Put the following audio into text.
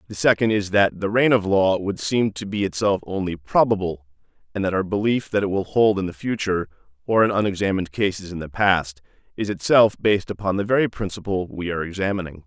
The second is that the reign of law would seem to be itself only probable, and that our belief that it will hold in the future, or in unexamined cases in the past, is itself based upon the very principle we are examining.